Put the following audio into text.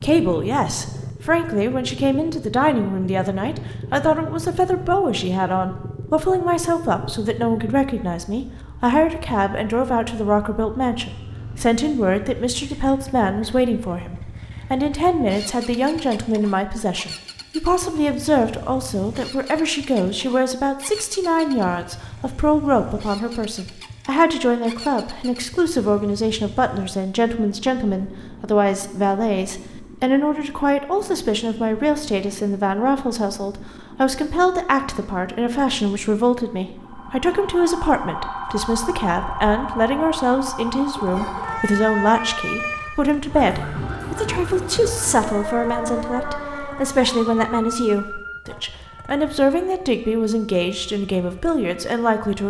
Cable, yes. Frankly, when she came into the dining room the other night, I thought it was a feather boa she had on. Ruffling myself up so that no one could recognize me, I hired a cab and drove out to the Rockerbilt mansion, sent in word that Mr. de Pelt's man was waiting for him, and in 10 minutes had the young gentleman in my possession. You possibly observed also that wherever she goes she wears about 69 yards of pearl rope upon her person. I had to join their club, an exclusive organization of butlers and gentlemen's gentlemen, otherwise valets, and in order to quiet all suspicion of my real status in the Van Raffles household, I was compelled to act the part in a fashion which revolted me. I took him to his apartment, dismissed the cab, and, letting ourselves into his room with his own latchkey, put him to bed. It's a trifle too subtle for a man's intellect, especially when that man is you. And observing that Digby was engaged in a game of billiards and likely to